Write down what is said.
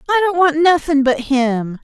I don't want nothing but him.